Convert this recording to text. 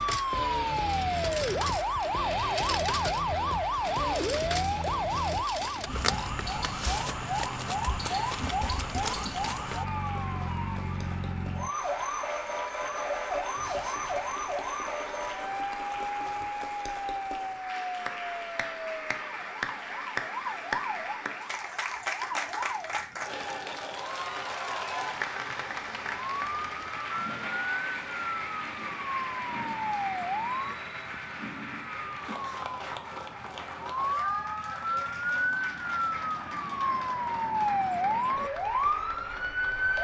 (no speech)